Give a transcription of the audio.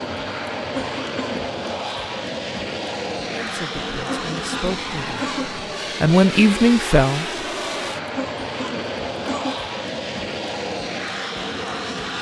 said the prince when he spoke to her. And when evening fell,